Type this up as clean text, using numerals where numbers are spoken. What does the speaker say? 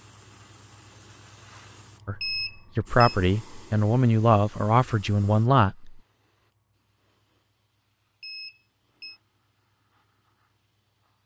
Your property and a woman you love are offered you in one lot.